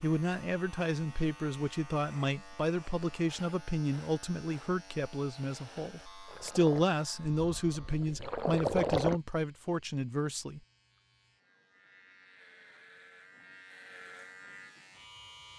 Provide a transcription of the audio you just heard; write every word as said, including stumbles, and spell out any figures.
He would not advertise in papers which he thought might, by their publication of opinion, ultimately hurt capitalism as a whole. Still less in those whose opinions might affect his own private fortune adversely.